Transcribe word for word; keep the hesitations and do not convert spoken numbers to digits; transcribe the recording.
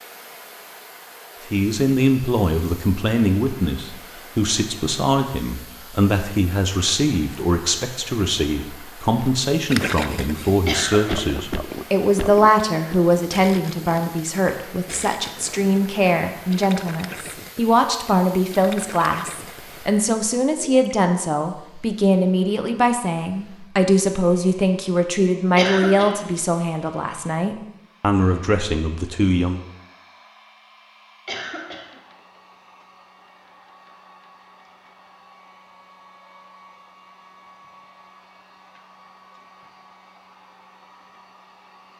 He is in the employ of the complaining witness who sits beside him, and that he has received or expects to receive compensation from him for his services. It was the latter who was attending to Barnaby's hurt with such extreme care and gentleness. He watched Barnaby fill his glass, and so soon as he had done so, began immediately by saying, "I do suppose you think you were treated mightily ill to be so handled last night?" Manner of dressing of the two young.